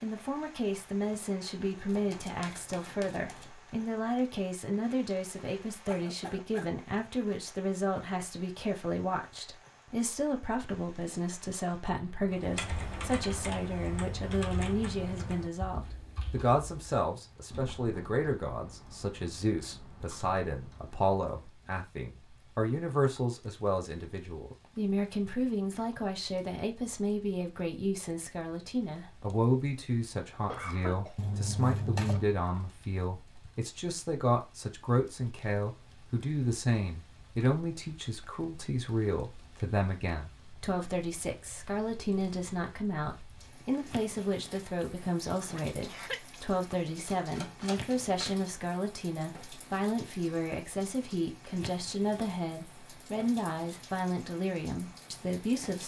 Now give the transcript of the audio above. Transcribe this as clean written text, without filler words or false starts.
In the former case, the medicine should be permitted to act still further. In the latter case, another dose of Apis 30 should be given, after which the result has to be carefully watched. It is still a profitable business to sell patent purgatives, such as cider in which a little magnesia has been dissolved. The gods themselves, especially the greater gods, such as Zeus, Poseidon, Apollo, Athene, are universals as well as individuals. The American provings likewise show that Apis may be of great use in scarlatina. A woe be to such hot zeal, to smite the wounded on the field. It's just they got such groats and kale, who do the same. It only teaches cruelties real, to them again. 1236. Scarlatina does not come out, in the place of which the throat becomes ulcerated. 1237. Retrocession of scarlatina, violent fever, excessive heat, congestion of the head, reddened eyes, violent delirium. The abuse of